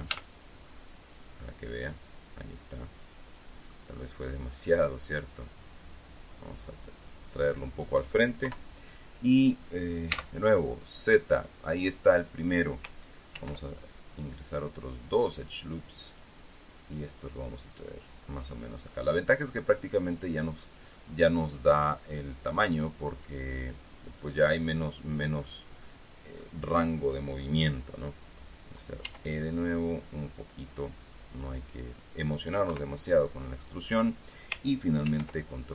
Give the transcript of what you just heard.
para que vean. Ahí está. Tal vez fue demasiado, ¿cierto? Vamos a traerlo un poco al frente. Y de nuevo, Z, ahí está el primero. Vamos a ingresar otros 2 edge loops. Y estos lo vamos a traer más o menos acá. La ventaja es que prácticamente ya nos da el tamaño, porque pues ya hay menos rango de movimiento, ¿no? Hacer de nuevo un poquito, no hay que emocionarnos demasiado con la extrusión. Y finalmente control